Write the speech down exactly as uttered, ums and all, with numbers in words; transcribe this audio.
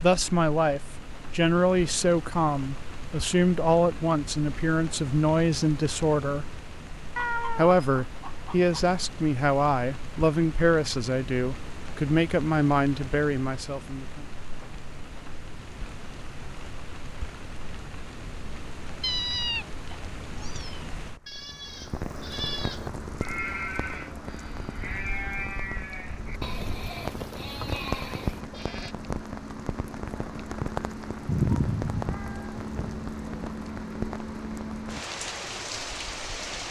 Thus my life, generally so calm, assumed all at once an appearance of noise and disorder. However, he has asked me how I, loving Paris as I do, could make up my mind to bury myself in the country.